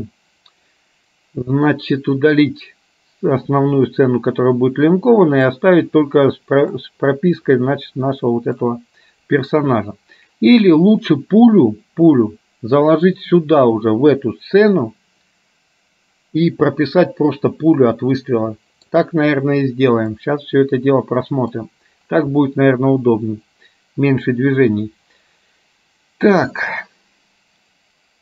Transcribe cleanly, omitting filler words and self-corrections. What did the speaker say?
Значит, удалить основную сцену, которая будет линкована, и оставить только с пропиской, значит, нашего вот этого персонажа. Или лучше пулю заложить сюда уже, в эту сцену, и прописать просто пулю от выстрела. Так, наверное, и сделаем. Сейчас все это дело просмотрим. Так будет, наверное, удобнее. Меньше движений. Так.